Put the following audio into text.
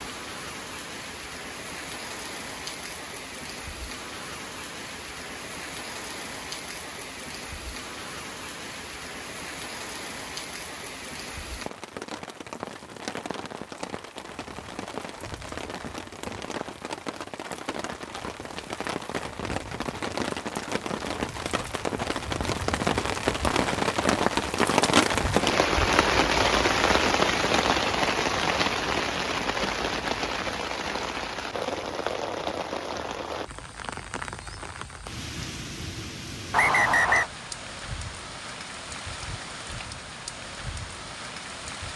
(no speech)